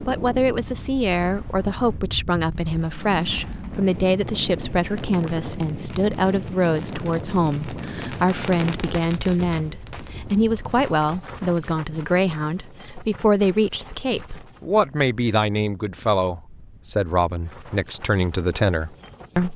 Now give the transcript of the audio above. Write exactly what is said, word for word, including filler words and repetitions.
But whether it was the sea air, or the hope which sprung up in him afresh from the day that the ship spread her canvas and stood out of the roads towards home, our friend began to amend, and he was quite well, though as gaunt as a greyhound, before they reached the Cape. "What may be thy name, good fellow?" said Robin, next turning to the tenor.